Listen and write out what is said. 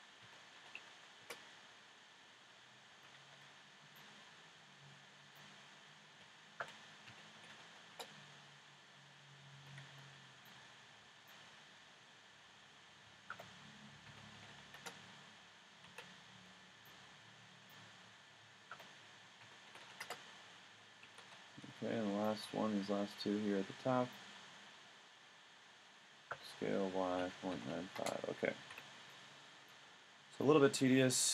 Okay, and the last one, these last two here at the top. Scale y 0.95. Okay. So a little bit tedious.